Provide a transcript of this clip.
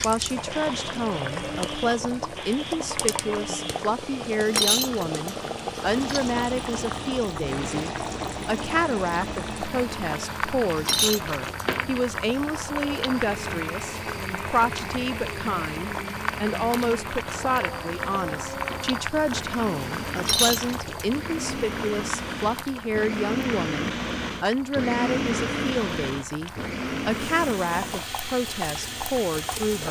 While she trudged home, a pleasant, inconspicuous, fluffy-haired young woman, undramatic as a field daisy, a cataract of protest poured through her. He was aimlessly industrious, crotchety but kind, and almost quixotically honest. She trudged home, a pleasant, inconspicuous, fluffy-haired young woman, undramatic as a field daisy, a cataract of protest poured through her.